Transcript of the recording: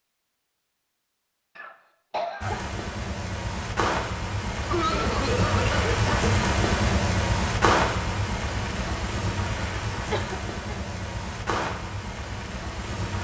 (no speech)